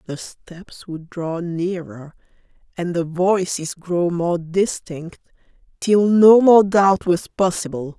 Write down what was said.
The steps would draw nearer, and the voices grow more distinct, till no more doubt was possible.